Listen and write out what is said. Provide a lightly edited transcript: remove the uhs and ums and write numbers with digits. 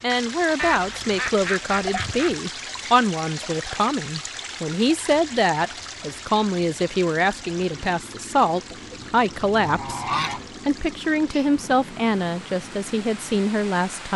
And whereabouts may Clover Cottage be? On Wandsworth Common. When he said that, as calmly as if he were asking me to pass the salt, I collapsed, and picturing to himself Anna just as he had seen her last time,